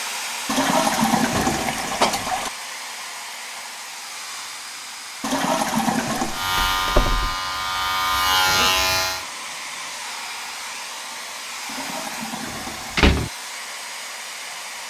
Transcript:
(no speech)